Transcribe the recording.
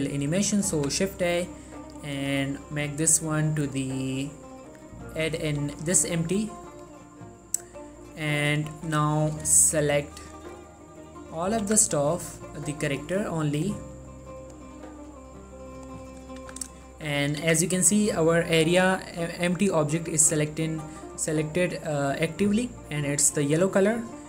animation. So Shift A and make this one to the add in this empty, and now select all of the stuff, the character only, and as you can see our area empty object is selected actively, and it's the yellow color.